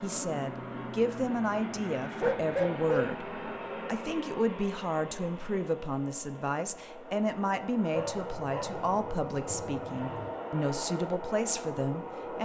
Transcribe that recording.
He said, "Give them an idea for every word." I think it would be hard to improve upon this advice, and it might be made to apply to all public speaking. No suitable place for them,